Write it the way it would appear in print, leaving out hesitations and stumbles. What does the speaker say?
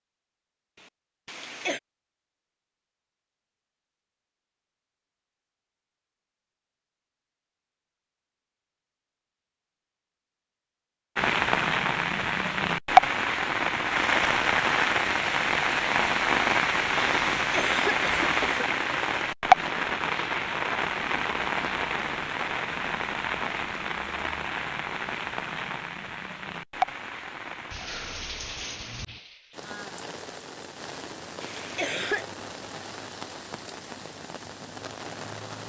(no speech)